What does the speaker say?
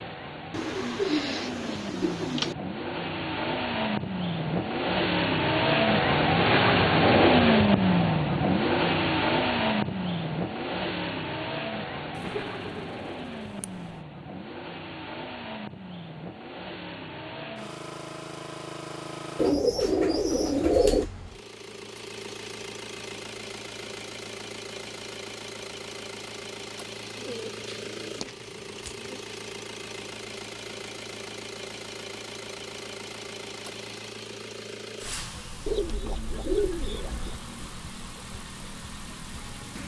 (no speech)